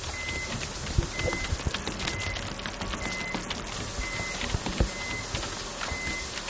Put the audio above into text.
(no speech)